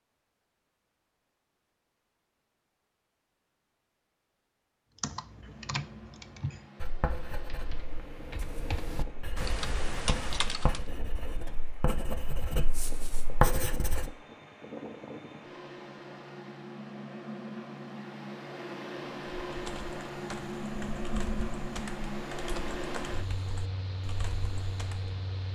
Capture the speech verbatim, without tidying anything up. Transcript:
(no speech)